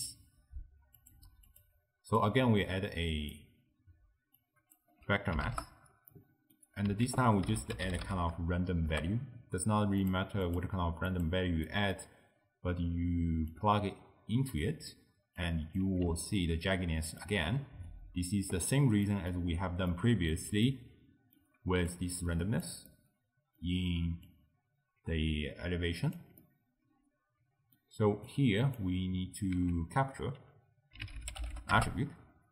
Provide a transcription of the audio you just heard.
So again, we add a vector mask, and this time we just add a kind of random value. Does not really matter what kind of random value you add, but you plug it into it and you will see the jaggedness again. This is the same reason as we have done previously with this randomness in the elevation. So here we need to capture attribute